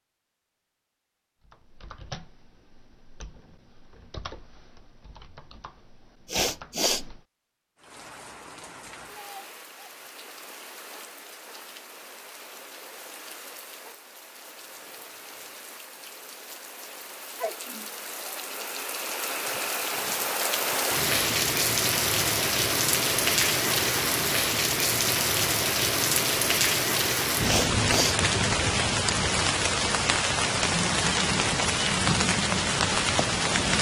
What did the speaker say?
(no speech)